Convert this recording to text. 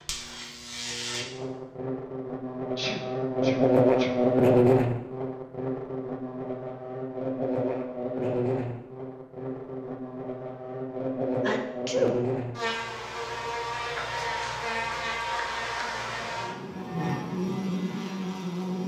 (no speech)